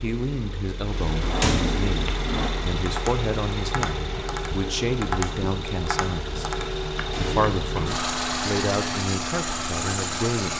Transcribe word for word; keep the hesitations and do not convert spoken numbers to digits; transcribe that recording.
He leaned his elbow on his knee, and his forehead on his hand, which shaded his downcast eyes. The farther front, laid out in a carpet pattern of brilliant